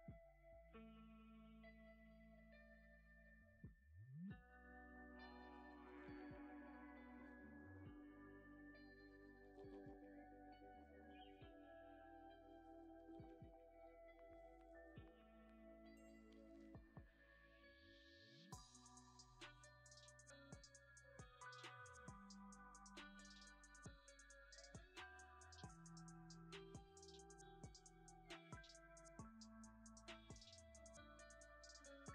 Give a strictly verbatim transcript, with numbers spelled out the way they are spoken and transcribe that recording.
(no speech)